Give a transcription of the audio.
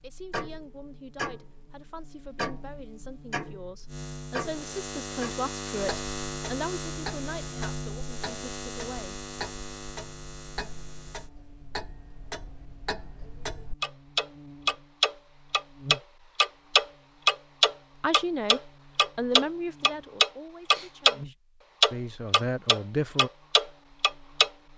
It seems the young woman who died had a fancy for being buried in something of yours, and so the sisters kind of asked for it, and now he's looking for a nightcap that wasn't too good to give away. As you know, and the memory of the dead ought always to be cherished. These are that or different.